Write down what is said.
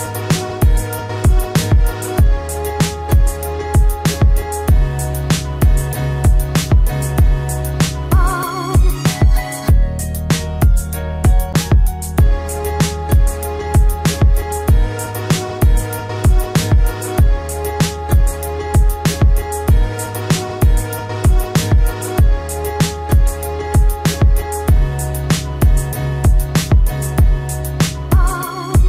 (no speech)